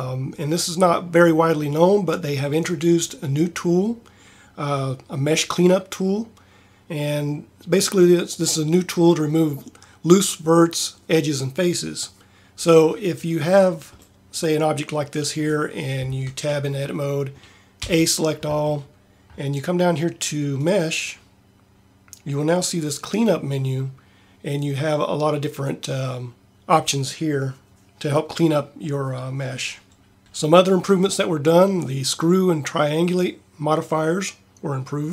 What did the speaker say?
And this is not very widely known, but they have introduced a new tool, a mesh cleanup tool. And basically this is a new tool to remove loose verts, edges, and faces. So if you have, say, an object like this here, and you tab in edit mode, select all, and you come down here to mesh, you will now see this cleanup menu, and you have a lot of different options here to help clean up your mesh. Some other improvements that were done: the screw and triangulate modifiers were improved.